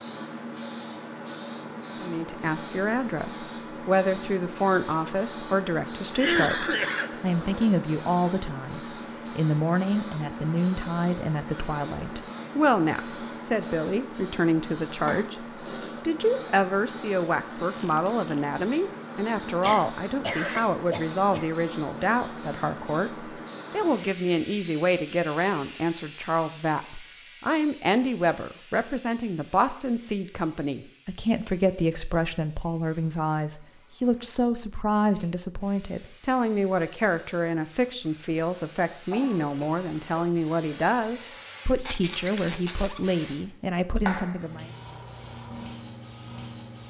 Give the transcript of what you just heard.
You need to ask your address, whether through the Foreign Office or direct to Stuttgart. I am thinking of you all the time, in the morning and at the noontide and at the twilight. Well now, said Billy, returning to the charge, did you ever see a waxwork model of anatomy? And after all, I don't see how it would resolve the original doubt, said Harcourt. It will give me an easy way to get around, answered Charles Vapp. I am Andy Weber, representing the Boston Seed Company. I can't forget the expression in Paul Irving's eyes. He looked so surprised and disappointed. Telling me what a character in a fiction feels affects me no more than telling me what he does. Put teacher where he put lady, and I put in something of my...